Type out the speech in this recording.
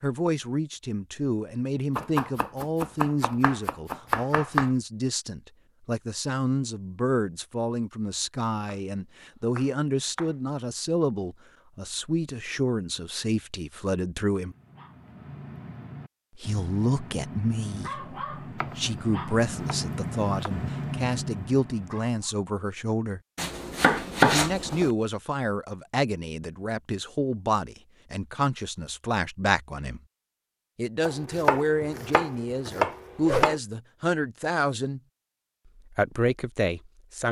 Her voice reached him, too, and made him think of all things musical, all things distant, like the sounds of birds falling from the sky, and, though he understood not a syllable, a sweet assurance of safety flooded through him. "He'll look at me." She grew breathless at the thought and cast a guilty glance over her shoulder. What he next knew was a fire of agony that wrapped his whole body, and consciousness flashed back on him. "It doesn't tell where Aunt Jane is or who has the 100,000. At break of day,